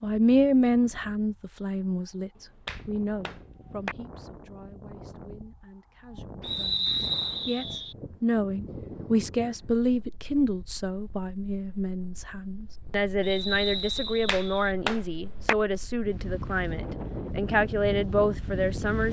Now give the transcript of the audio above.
By mere men's hands the flame was lit, we know, from heaps of dry waste whin and casual burn. Yet, knowing, we scarce believe it kindled so by mere men's hands. As it is neither disagreeable nor uneasy, so it is suited to the climate, and calculated both for their summers